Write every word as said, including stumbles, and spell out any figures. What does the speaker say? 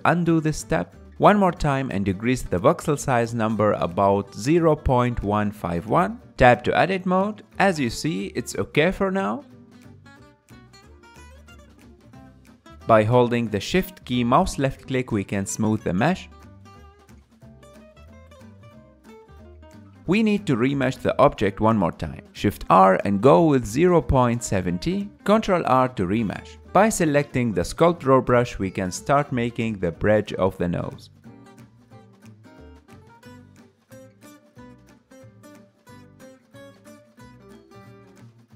Undo this step one more time and decrease the voxel size number about zero point one five one. Tap to edit mode. As you see, it's okay for now. By holding the shift key, mouse left click, we can smooth the mesh. We need to remesh the object one more time. Shift R and go with zero point seven zero. Control R to remesh. By selecting the Sculpt Raw brush, we can start making the bridge of the nose.